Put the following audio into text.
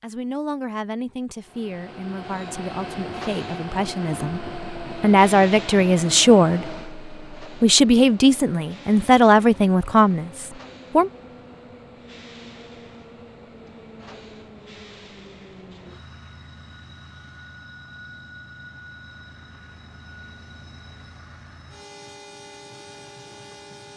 as we no longer have anything to fear in regard to the ultimate fate of Impressionism, and as our victory is assured, we should behave decently and settle everything with calmness.